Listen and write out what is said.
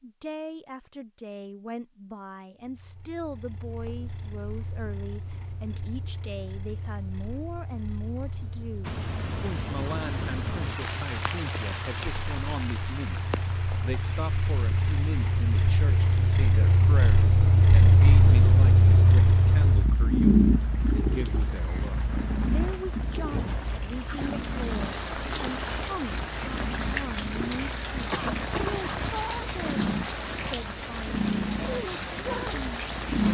Day after day went by, and still the boys rose early, and each day they found more and more to do. Prince Milan and Princess Hyacinthia had just gone on this minute. They stopped for a few minutes in the church to say their prayers, and bade me light this wax candle for you, and give you their love. There was Johnny sweeping the floor, and Tommy on the new seat.